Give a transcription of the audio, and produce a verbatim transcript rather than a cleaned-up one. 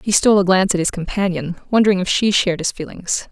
He stole a glance at his companion, wondering if she shared his feelings.